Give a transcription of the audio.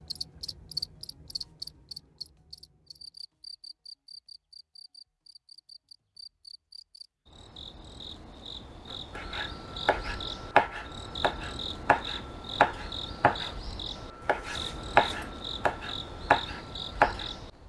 (no speech)